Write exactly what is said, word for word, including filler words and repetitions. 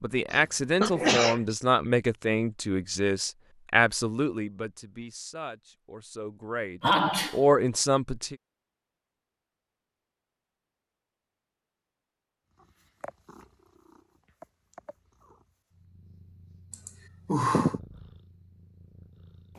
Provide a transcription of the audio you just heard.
But the accidental form does not make a thing to exist absolutely, but to be such or so great, or in some particular.